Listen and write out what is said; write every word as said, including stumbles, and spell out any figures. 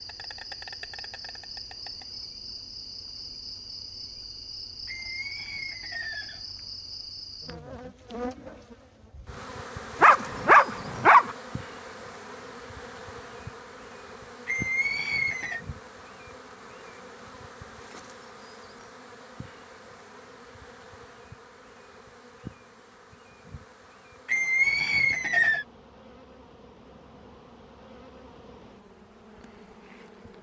(no speech)